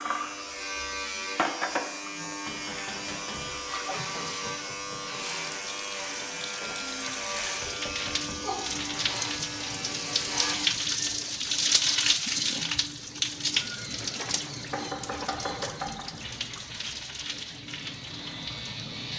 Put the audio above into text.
(no speech)